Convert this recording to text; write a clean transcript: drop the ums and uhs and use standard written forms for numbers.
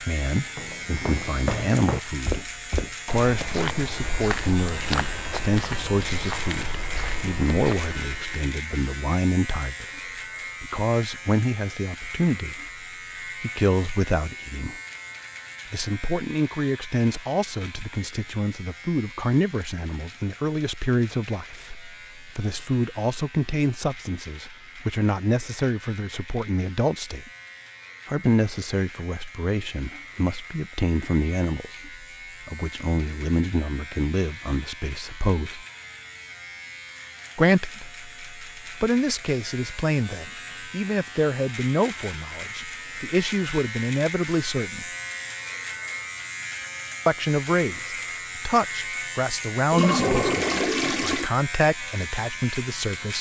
Man, when confined to animal food, acquires for his support and nourishment extensive sources of food, even more widely extended than the lion and tiger, because when he has the opportunity, he kills without eating. This important inquiry extends also to the constituents of the food of carnivorous animals in the earliest periods of life, for this food also contains substances which are not necessary for their support in the adult state. Carbon necessary for respiration must be obtained from the animals, of which only a limited number can live on the space supposed. Granted. But in this case it is plain that, even if there had been no foreknowledge, the issues would have been inevitably certain. Reflection of rays, touch, grasp the roundness of the skull, by contact and attachment to the surface,